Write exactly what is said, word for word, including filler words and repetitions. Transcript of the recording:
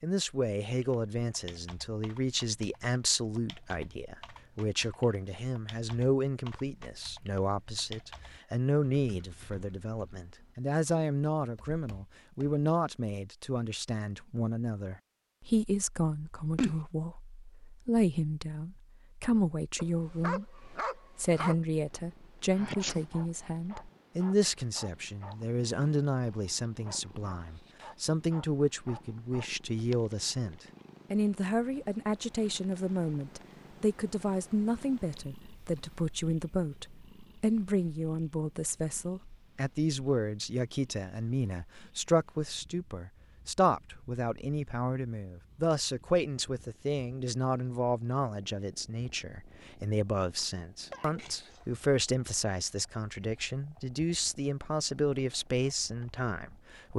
In this way, Hegel advances until he reaches the absolute idea, which, according to him, has no incompleteness, no opposite, and no need of further development. And as I am not a criminal, we were not made to understand one another. He is gone, Commodore Waugh. Lay him down. Come away to your room, said Henrietta, gently taking his hand. In this conception, there is undeniably something sublime, something to which we could wish to yield assent. And in the hurry and agitation of the moment, they could devise nothing better than to put you in the boat and bring you on board this vessel. At these words, Yaquita and Mina, struck with stupor, stopped without any power to move. Thus, acquaintance with the thing does not involve knowledge of its nature, in the above sense. Kant, who first emphasized this contradiction, deduced the impossibility of space and time,